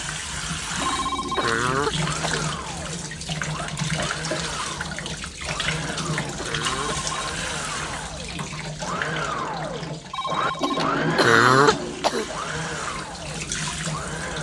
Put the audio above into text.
(no speech)